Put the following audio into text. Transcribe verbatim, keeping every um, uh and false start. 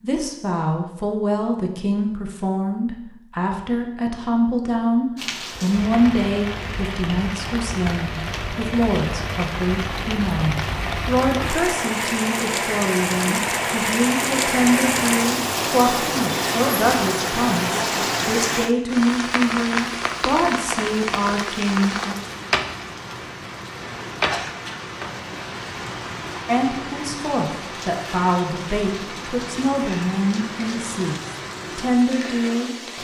This vow full well the king performed, after at Humbledown, in one day fifty knights were slain, with lords of great renown. Lord Percy to Victoria then, his leave of tender few, quoth not, or Douglas promised, this day to meet we heard, God save our king. And henceforth that foul debate twixt noble men and the sea, tender dear,